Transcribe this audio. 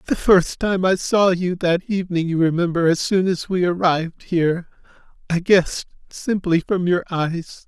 The first time I saw you that evening, you remember, as soon as we arrived here, I guessed simply from your eyes